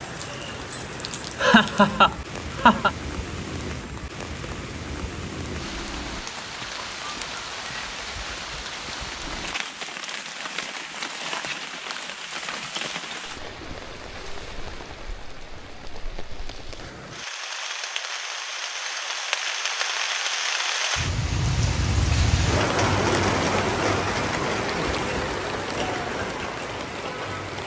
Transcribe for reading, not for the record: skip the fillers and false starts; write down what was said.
(no speech)